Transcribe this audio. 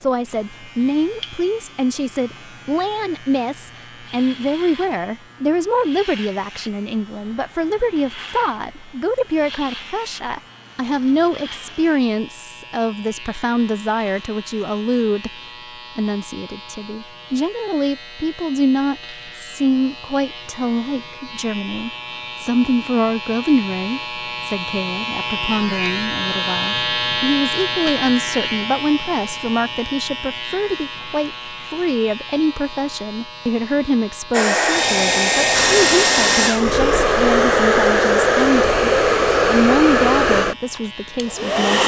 So I said, "Name, please?" And she said, "Lan, miss." And there we were. There is more liberty of action in England, but for liberty of thought, go to bureaucratic Prussia. I have no experience of this profound desire to which you allude, enunciated Tibby. Generally, people do not seem quite to like Germany. Something for our governor, eh? Said Caleb, after pondering a little while. He was equally uncertain, but when pressed, remarked that he should prefer to be quite free of any profession. He had heard him expose socialism, but keen insight began just where his intelligence ended, and one gathered that this was the case with most